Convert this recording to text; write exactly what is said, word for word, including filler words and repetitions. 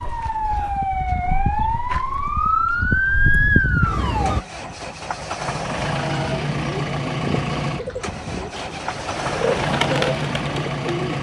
(no speech)